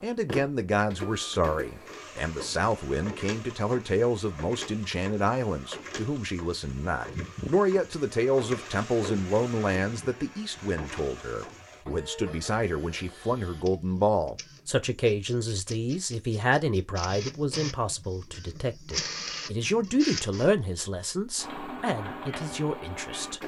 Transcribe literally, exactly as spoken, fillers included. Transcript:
And again the gods were sorry, and the South Wind came to tell her tales of most enchanted islands, to whom she listened not, nor yet to the tales of temples in lone lands that the East Wind told her, who had stood beside her when she flung her golden ball. Such occasions as these, if he had any pride, it was impossible to detect it. It is your duty to learn his lessons, and it is your interest.